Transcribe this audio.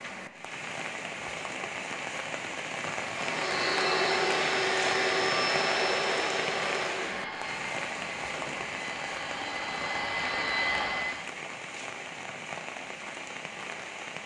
(no speech)